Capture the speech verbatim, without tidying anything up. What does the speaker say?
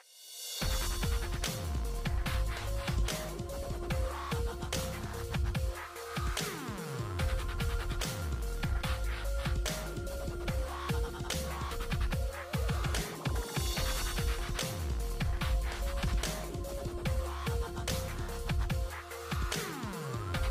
(no speech)